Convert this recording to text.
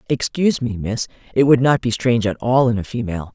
Excuse me, miss. It would not be strange at all in a female.